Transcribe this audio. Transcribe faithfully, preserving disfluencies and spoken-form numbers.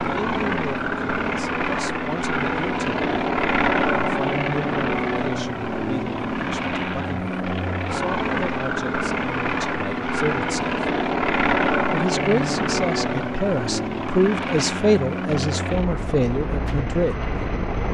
His great success in Paris proved as fatal as his former failure at Madrid.